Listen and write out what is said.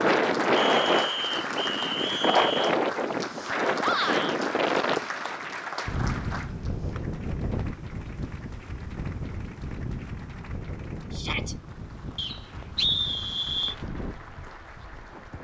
Shit!